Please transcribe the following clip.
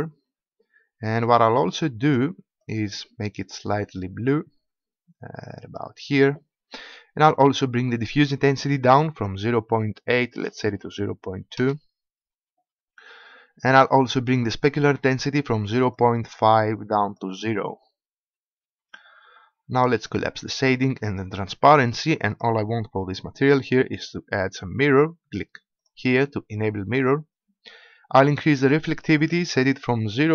And what I'll also do is make it slightly blue about here. And I'll also bring the diffuse intensity down from 0.8, let's set it to 0.2. And I'll also bring the specular intensity from 0.5 down to 0. Now let's collapse the shading and the transparency, and all I want for this material here is to add some mirror. Click here to enable mirror. I'll increase the reflectivity, set it from 0